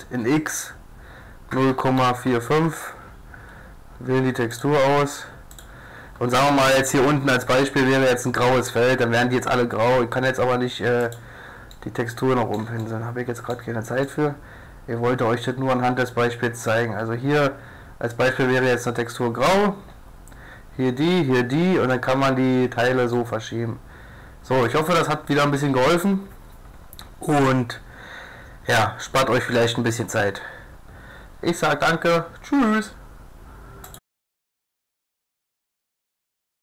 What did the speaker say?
in X 0,45, wählen die Textur aus und sagen wir mal jetzt hier unten als Beispiel wäre jetzt ein graues Feld, dann wären die jetzt alle grau. Ich kann jetzt aber nicht die Textur noch umpinseln, habe ich jetzt gerade keine Zeit für. Ich wollte euch das nur anhand des Beispiels zeigen. Also hier als Beispiel wäre jetzt eine Textur grau, hier die und dann kann man die Teile so verschieben. So, ich hoffe, das hat wieder ein bisschen geholfen und ja, spart euch vielleicht ein bisschen Zeit. Ich sage danke, tschüss.